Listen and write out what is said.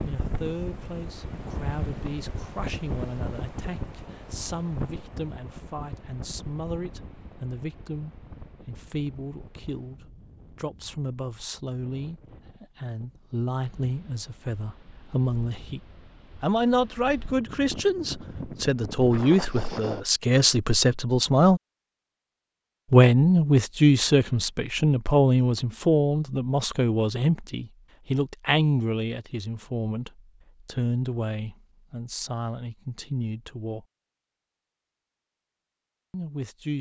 In a third place, a crowd of bees crushing one another attack some victim and fight and smother it, and the victim, enfeebled or killed, drops from above slowly and lightly as a feather among the heap. "Am I not right, good Christians?" said the tall youth with a scarcely perceptible smile. When, with due circumspection, Napoleon was informed that Moscow was empty, he looked angrily at his informant, turned away, and silently continued to walk.